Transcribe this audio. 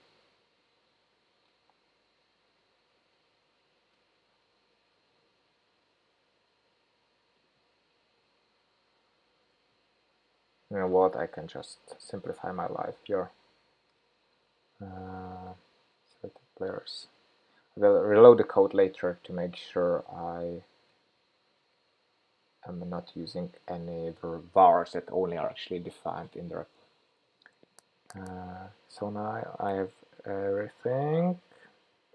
You know what, I can just simplify my life here. Select players. I will reload the code later to make sure I am not using any vars that only are actually defined in the rep. So now I have everything.